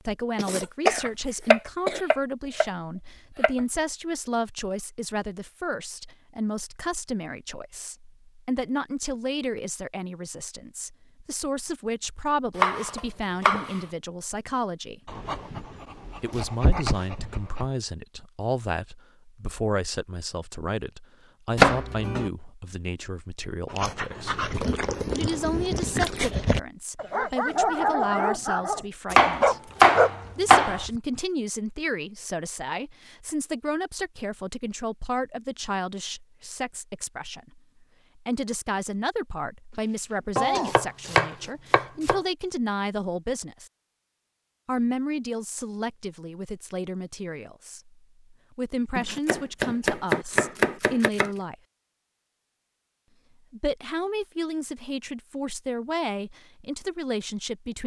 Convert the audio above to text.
Psychoanalytic research has incontrovertibly shown that the incestuous love choice is rather the first and most customary choice, and that not until later is there any resistance, the source of which probably is to be found in the individual's psychology. It was my design to comprise in it all that, before I set myself to write it, I thought I knew of the nature of material objects. But it is only a deceptive appearance, by which we have allowed ourselves to be frightened. This suppression continues in theory, so to say, since the grown-ups are careful to control part of the childish sex expression, and to disguise another part by misrepresenting its sexual nature until they can deny the whole business. Our memory deals selectively with its later materials, with impressions which come to us in later life. But how may feelings of hatred force their way into the relationship between